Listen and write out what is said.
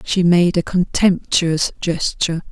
She made a contemptuous gesture.